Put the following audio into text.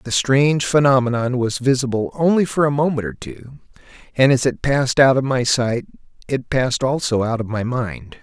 The strange phenomenon was visible only for a moment or two, and as it passed out of my sight, it passed also out of my mind.